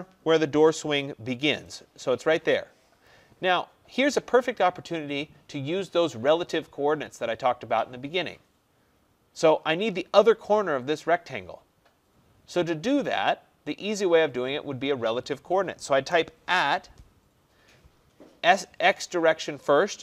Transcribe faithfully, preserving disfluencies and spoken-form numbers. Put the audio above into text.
where the door swing begins. So it's right there. Now, here's a perfect opportunity to use those relative coordinates that I talked about in the beginning. So I need the other corner of this rectangle. So to do that, the easy way of doing it would be a relative coordinate. So I type at S, x direction first,